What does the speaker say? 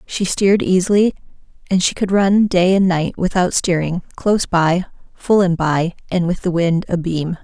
She steered easily, and she could run day and night without steering, close by, full and by, and with the wind abeam.